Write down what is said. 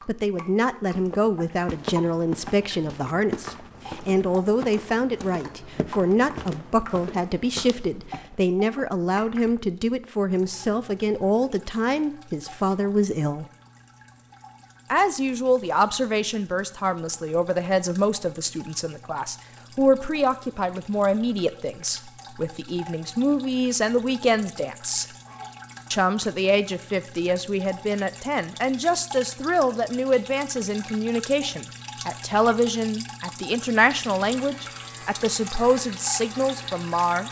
but they would not let him go without a general inspection of the harness. And although they found it right, for not a buckle had to be shifted, they never allowed him to do it for himself again all the time his father was ill. As usual, the observation burst harmlessly over the heads of most of the students in the class, who were preoccupied with more immediate things, with the evening's movies and the weekend's dance. Chums at the age of 50 as we had been at 10, and just as thrilled at new advances in communication, at television, at the international language, at the supposed signals from Mars.